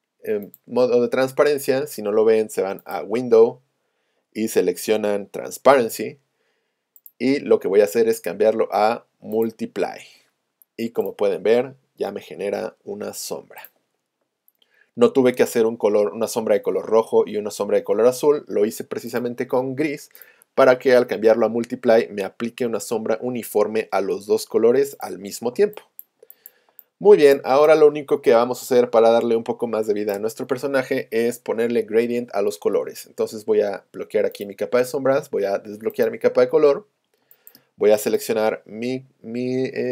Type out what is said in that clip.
modo de transparencia. Si no lo ven, se van a Window y seleccionan Transparency. Y lo que voy a hacer es cambiarlo a Multiply. Y como pueden ver, ya me genera una sombra. No tuve que hacer una sombra de color rojo y una sombra de color azul. Lo hice precisamente con gris para que al cambiarlo a Multiply me aplique una sombra uniforme a los dos colores al mismo tiempo. Muy bien, ahora lo único que vamos a hacer para darle un poco más de vida a nuestro personaje es ponerle gradient a los colores. Entonces voy a bloquear aquí mi capa de sombras, voy a desbloquear mi capa de color, voy a seleccionar mi